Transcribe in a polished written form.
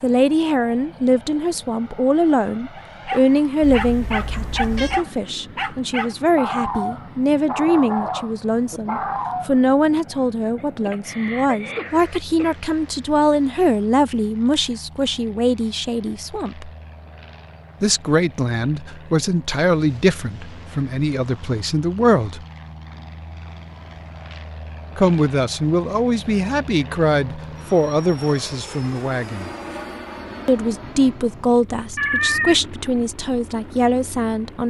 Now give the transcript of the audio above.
The lady heron lived in her swamp all alone, earning her living by catching little fish, and she was very happy, never dreaming that she was lonesome, for no one had told her what lonesome was. Why could he not come to dwell in her lovely, mushy, squishy, wady, shady swamp? This great land was entirely different from any other place in the world. "Come with us and we'll always be happy," cried 4 other voices from the wagon. It was deep with gold dust, which squished between his toes like yellow sand on